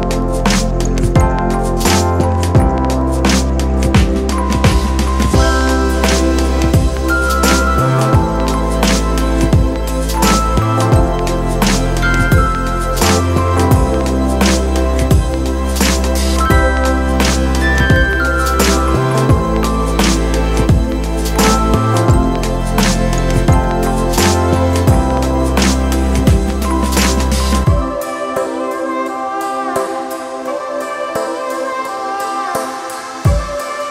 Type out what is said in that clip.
(no speech)